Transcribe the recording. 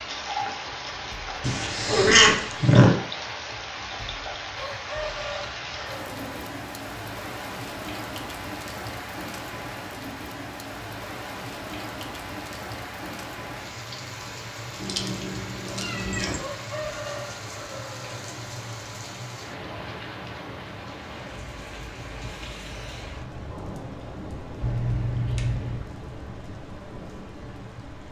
(no speech)